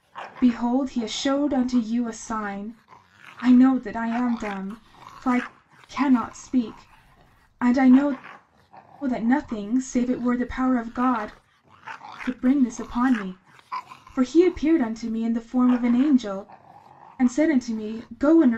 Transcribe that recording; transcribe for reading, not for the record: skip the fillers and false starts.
Behold, he has showed unto you a sign. I know that I am dumb, for I cannot speak, and I know that nothing, save it were the power of God, could bring this upon me. For he appeared unto me in the form of an angel, and said unto me, Go and